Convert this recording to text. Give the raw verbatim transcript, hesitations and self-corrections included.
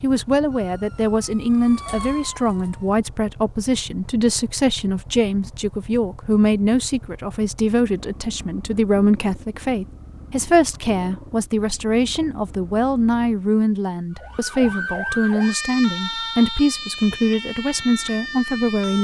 He was well aware that there was in England a very strong and widespread opposition to the succession of James, Duke of York, who made no secret of his devoted attachment to the Roman Catholic faith. His first care was the restoration of the well-nigh ruined land. It was favourable to an understanding, and peace was concluded at Westminster on February